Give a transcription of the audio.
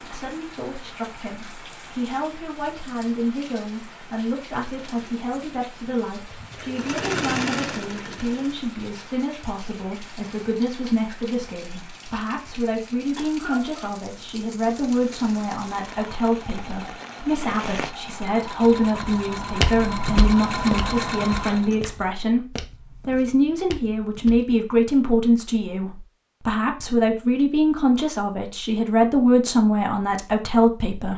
A sudden thought struck him. He held her white hand in his own and looked at it as he held it up to the light. She had made his grandmother say that the peeling should be as thin as possible, as the goodness was next to the scaling. Perhaps without really being conscious of it, she had read the words somewhere on that outheld paper. "Miss Abbott," she said, holding out the newspaper and pretending not to notice the unfriendly expression, "there is news in here which may be of great importance to you." Perhaps without really being conscious of it, she had read the words somewhere on that outheld paper.